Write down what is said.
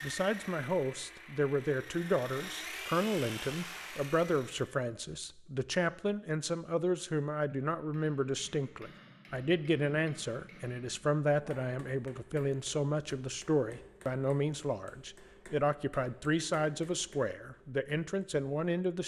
Besides my host, there were their 2 daughters, Colonel Linton, a brother of Sir Francis, the chaplain, and some others whom I do not remember distinctly. I did get an answer, and it is from that I am able to fill in so much of the story, by no means large. It occupied 3 sides of a square, the entrance and one end of the